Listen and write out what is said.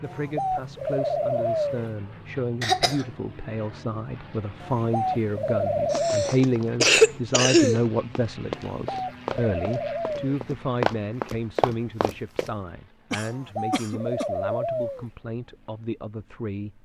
The frigate passed close under the stern, showing its beautiful pale side with a fine tier of guns, and hailing us, desired to know what vessel it was. Early, 2 of the 5 men came swimming to the ship's side, and, making the most lamentable complaint of the other 3,